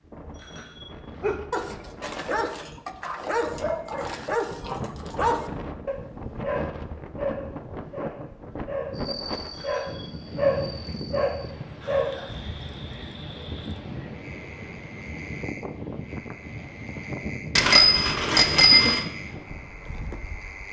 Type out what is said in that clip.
(no speech)